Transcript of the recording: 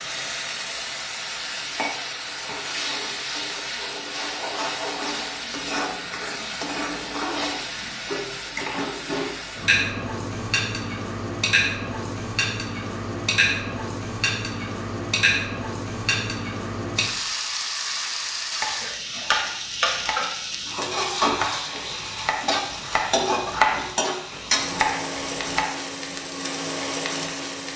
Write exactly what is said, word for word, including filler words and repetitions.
(no speech)